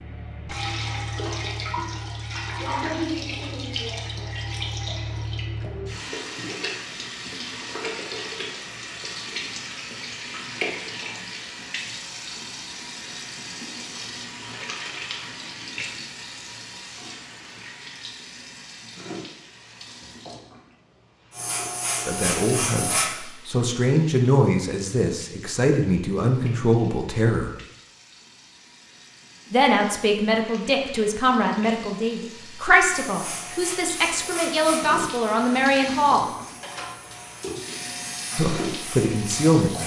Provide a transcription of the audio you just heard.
Of that old house, so strange a noise as this excited me to uncontrollable terror. Then out spake Medical Dick to his comrade Medical Davy. Christicle, who's this excrement yellow gospeler on the Marion Hall? Look, for the concealment